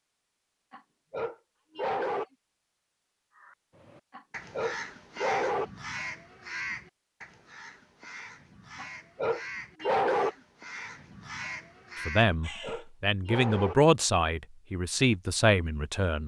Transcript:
For them, then giving them a broadside, he received the same in return.